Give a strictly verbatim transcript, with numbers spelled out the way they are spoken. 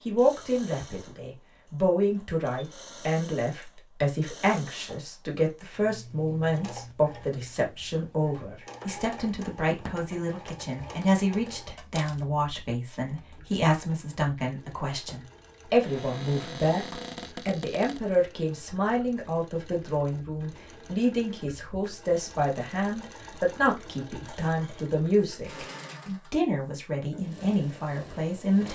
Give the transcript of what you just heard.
He walked in rapidly, bowing to right and left as if anxious to get the first moments of the reception over. He stepped into the bright, cozy little kitchen, and as he reached down the wash basin, he asked Missus Duncan a question. Everyone moved back, and the Emperor came smiling out of the drawing room, leading his hostess by the hand, but not keeping time to the music. Dinner was ready in any fireplace in the